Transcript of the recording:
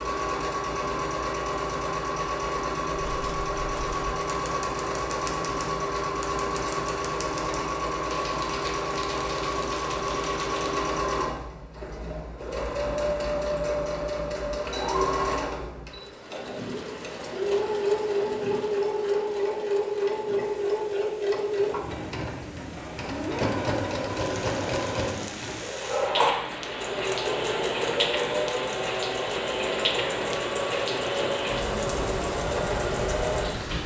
(no speech)